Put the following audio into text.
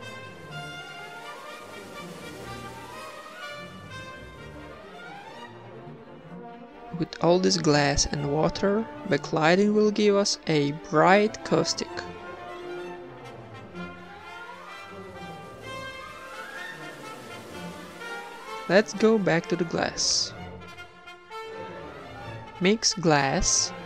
With all this glass and water, backlighting will give us a bright caustic. Let's go back to the glass. Mix glass